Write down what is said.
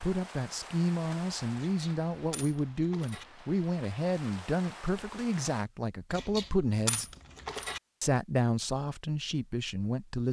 put up that scheme on us and reasoned out what we would do, and we went ahead and done it perfectly exact like a couple of puddin' heads. Sat down soft and sheepish and went to listen.